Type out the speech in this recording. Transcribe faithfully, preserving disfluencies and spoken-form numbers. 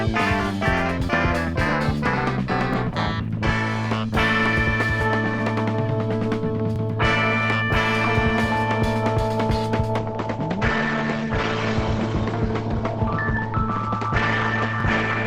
(no speech)